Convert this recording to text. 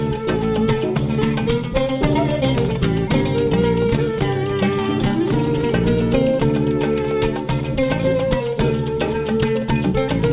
(no speech)